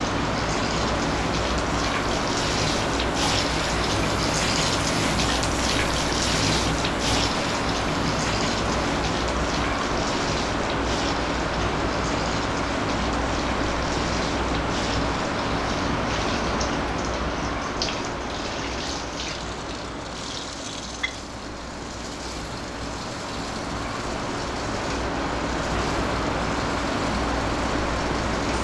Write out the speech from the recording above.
(no speech)